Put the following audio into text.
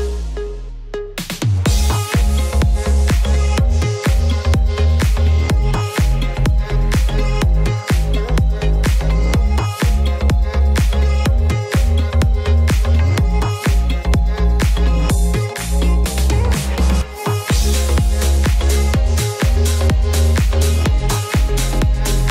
(no speech)